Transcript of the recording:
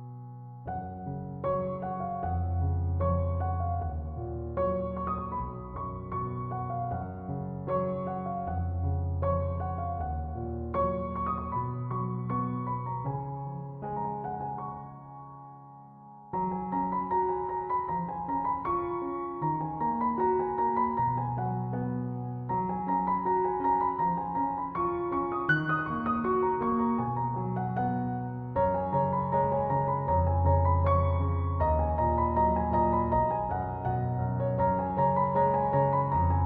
(no speech)